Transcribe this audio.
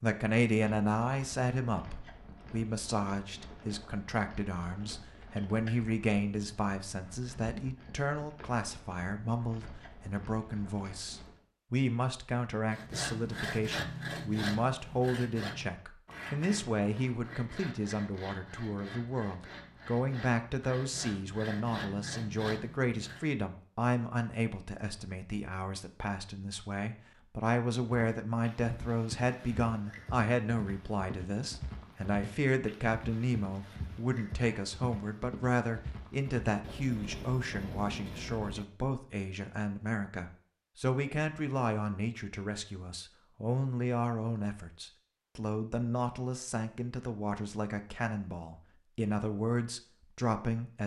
The Canadian and I sat him up. We massaged his contracted arms, and when he regained his 5 senses, that eternal classifier mumbled in a broken voice, "We must counteract the solidification. We must hold it in check." In this way he would complete his underwater tour of the world, going back to those seas where the Nautilus enjoyed the greatest freedom. I'm unable to estimate the hours that passed in this way, but I was aware that my death throes had begun. I had no reply to this, and I feared that Captain Nemo wouldn't take us homeward, but rather into that huge ocean washing the shores of both Asia and America. So we can't rely on nature to rescue us, only our own efforts. The Nautilus sank into the waters like a cannonball. In other words, dropping